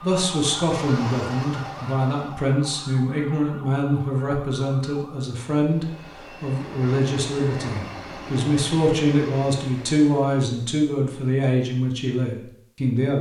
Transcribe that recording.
Thus was Scotland governed by that prince whom ignorant men have represented as a friend of religious liberty, whose misfortune it was to be too wise and too good for the age in which he lived. King Beard